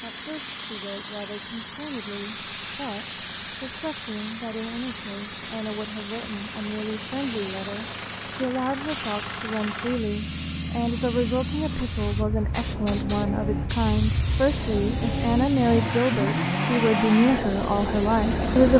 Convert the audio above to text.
At first she wrote rather contentedly, but, suspecting that in any case Anna would have written a merely friendly letter, she allowed her thoughts to run freely, and the resulting epistle was an excellent one of its kind. Firstly, if Anna married Gilbert he would be near her all her life. It was